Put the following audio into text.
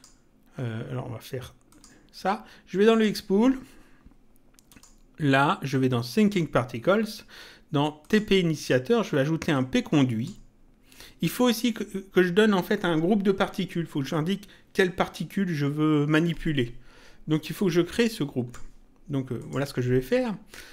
Alors on va faire ça. Je vais dans le Xpool. Là, je vais dans Thinking Particles. Dans TP Initiateur, je vais ajouter un P conduit. Il faut aussi que je donne en fait un groupe de particules. Il faut que j'indique quelles particules je veux manipuler. Donc il faut que je crée ce groupe. Donc voilà ce que je vais faire.